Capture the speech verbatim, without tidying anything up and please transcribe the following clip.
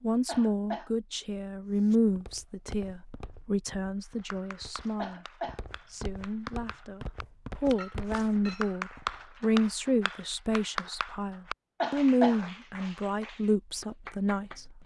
Once more good cheer removes the tear, returns the joyous smile. Soon laughter, poured around the board, rings through the spacious pile. Full moon and bright loops up the night,